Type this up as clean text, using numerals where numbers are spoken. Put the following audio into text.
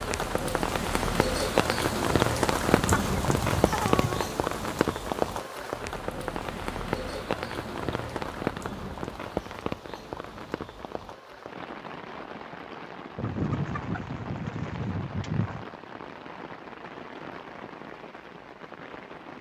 (no speech)